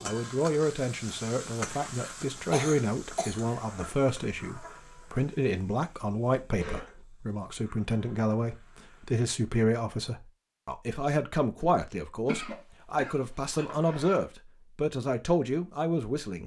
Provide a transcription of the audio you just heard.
I would draw your attention, sir, to the fact that this Treasury note is one of the first issue, printed in black on white paper, remarked Superintendent Galloway to his superior officer. If I had come quietly, of course, I could have passed them unobserved, but as I told you, I was whistling.